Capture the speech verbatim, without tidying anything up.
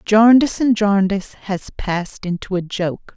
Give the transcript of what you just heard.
Jaundice and jaundice has passed into a joke.